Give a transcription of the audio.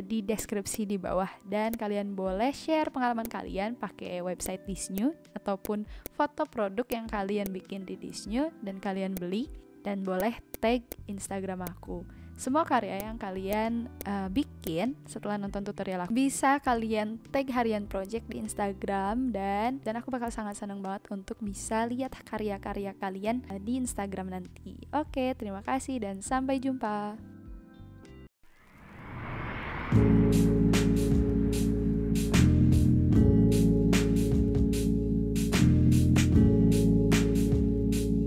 di deskripsi di bawah, dan kalian boleh share pengalaman kalian pakai website Disney ataupun foto produk yang kalian bikin di Disney dan kalian beli, dan boleh tag Instagram aku. Semua karya yang kalian bikin setelah nonton tutorial aku bisa kalian tag Harian Project di Instagram, dan aku bakal sangat senang banget untuk bisa lihat karya-karya kalian di Instagram nanti. Oke, terima kasih dan sampai jumpa.